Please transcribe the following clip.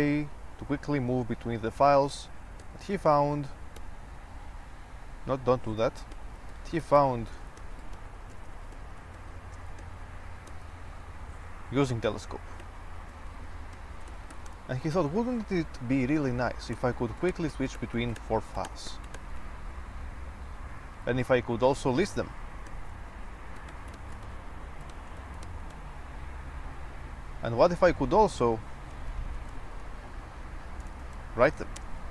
to quickly move between the files, but he found, don't do that, he found using telescope. And he thought, wouldn't it be really nice if I could quickly switch between 4 files? And if I could also list them. And what if I could also write them?